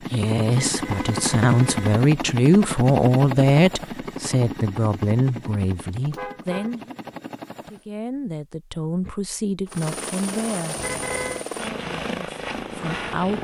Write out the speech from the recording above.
"Yes, but it sounds very true for all that," said the goblin gravely. Then he repeated again that the tone proceeded not from there, from out